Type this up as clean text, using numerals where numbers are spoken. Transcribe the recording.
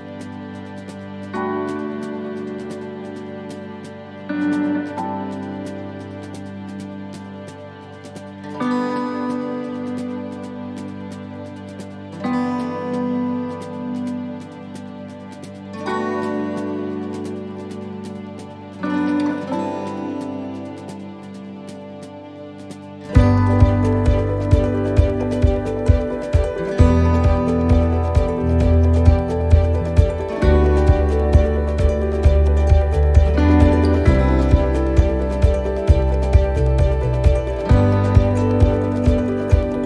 (no speech)